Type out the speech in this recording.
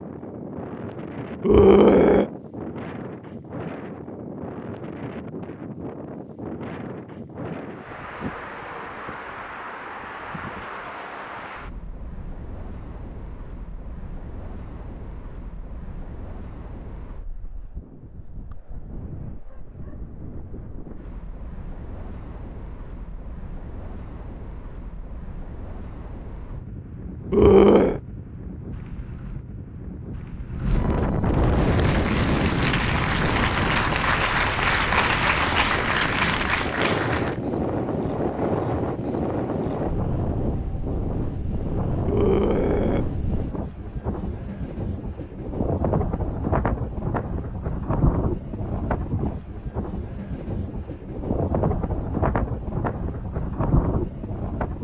(no speech)